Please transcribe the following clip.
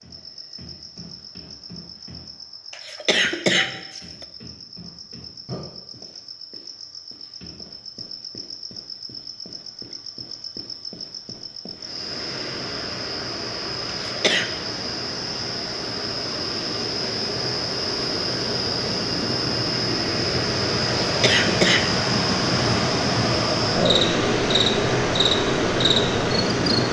(no speech)